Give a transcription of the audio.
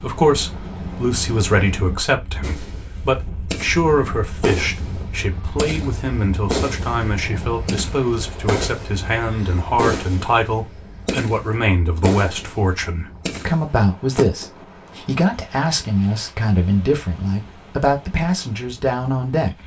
Of course, Lucy was ready to accept him, but, sure of her fish, she played with him until such time as she felt disposed to accept his hand and heart and title, and what remained of the West fortune. Come about was this. He got to asking us, kind of indifferent-like, about the passengers down on deck.